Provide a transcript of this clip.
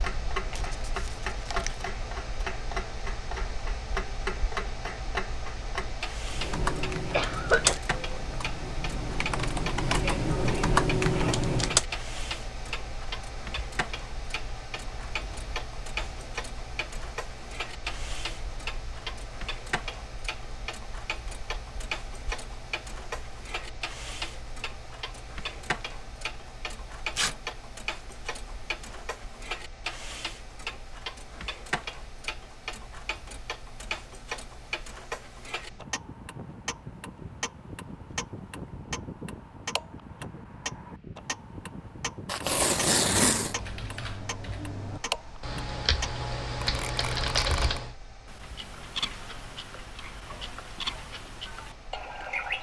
(no speech)